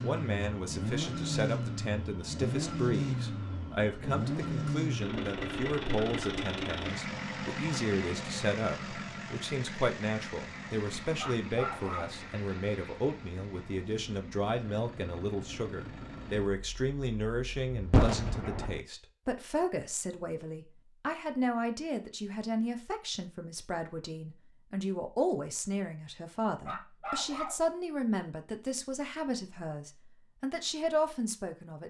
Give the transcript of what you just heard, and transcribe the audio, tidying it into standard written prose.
One man was sufficient to set up the tent in the stiffest breeze. I have come to the conclusion that the fewer poles a tent has, the easier it is to set up, which seems quite natural. They were specially baked for us and were made of oatmeal with the addition of dried milk and a little sugar. They were extremely nourishing and pleasant to the taste. "But Fergus," said Waverley, "I had no idea that you had any affection for Miss Bradwardine, and you were always sneering at her father." She had suddenly remembered that this was a habit of hers, and that she had often spoken of it